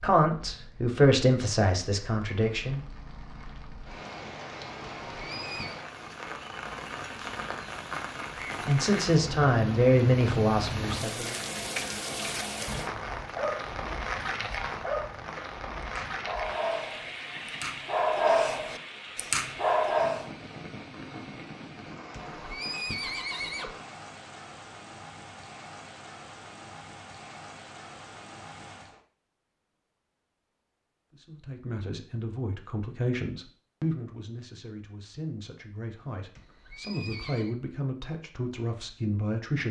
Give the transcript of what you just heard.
Kant, who first emphasized this contradiction, and since his time, very many philosophers have been. Facilitate matters and avoid complications. Movement was necessary to ascend such a great height. Some of the clay would become attached to its rough skin by attrition.